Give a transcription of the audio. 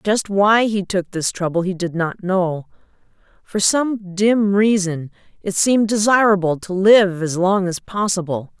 Just why he took this trouble he did not know. For some dim reason, it seemed desirable to live as long as possible.